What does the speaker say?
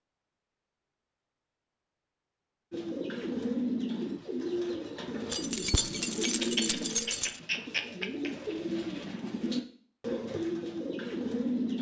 (no speech)